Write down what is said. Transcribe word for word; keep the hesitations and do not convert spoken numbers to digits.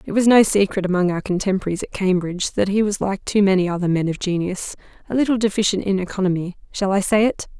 It was no secret among our contemporaries at Cambridge that he was like too many other men of genius, a little deficient in economy. Shall I say it?